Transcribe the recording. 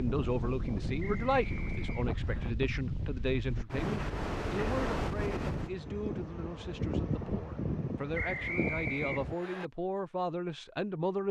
Windows overlooking the sea were delighted with this unexpected addition to the day's entertainment, and a word of praise is due to the Little Sisters of the Poor for their excellent idea of affording the poor, fatherless and motherless